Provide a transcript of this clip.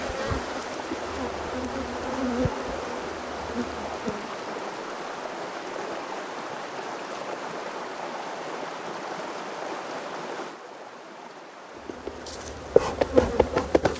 (no speech)